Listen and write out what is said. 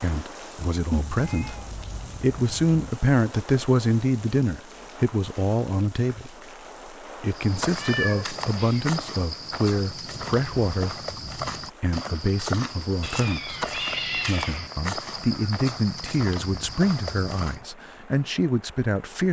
And was it all present? It was soon apparent that this was indeed the dinner. It was all on the table. It consisted of abundance of clear, fresh water and a basin of raw turnips. The indignant tears would spring to her eyes, and she would spit out fierce